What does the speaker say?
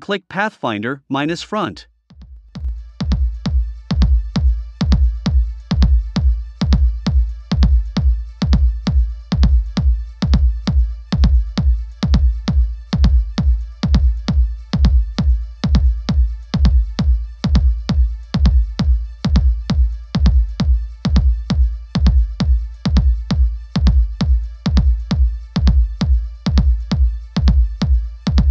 Click Pathfinder -front.